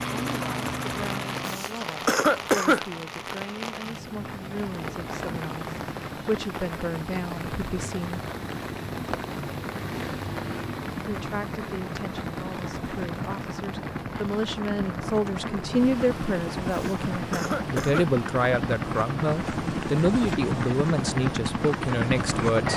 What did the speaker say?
Fields of grain and the smoking ruins of Salerno, which have been burned down, could be seen. It attracted the attention of all the superior officers. The militiamen and soldiers continued their prayers without looking at them. The terrible trial that wrung her, the nobility of the woman's nature spoke in her next words.